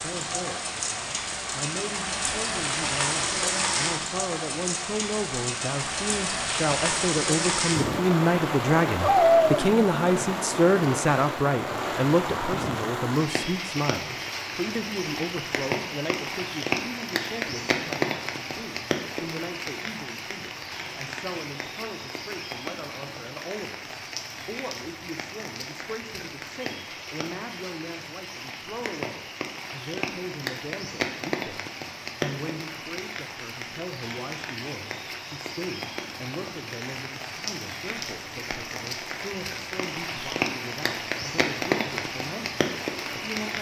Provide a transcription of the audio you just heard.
That one so noble as thou seemest shall essay to overcome the Queen Knight of the Dragon. The king in the high seat stirred and sat upright, and looked at Percival with a most sweet smile. For either he will be overthrown, and the knight will take you easily the champion to whom the knight so easily treated, and sell an eternal disgrace to right on Arthur and all of us. Or, if he is slain, the disgrace will be the same, and the mad young man's life will be thrown away. And there came him the damsel, weeping. And when he prayed to her to tell him why she was, she stayed and looked at them as if astounded. Therefore, said Percival, who has so deep without, and there is great for money.